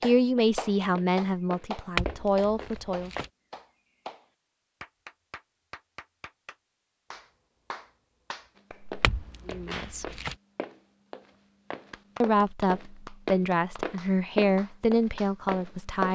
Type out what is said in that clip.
Here you may see how men have multiplied toil for toil. Wrapped up, then dressed, and her hair, thin and pale colored, was tied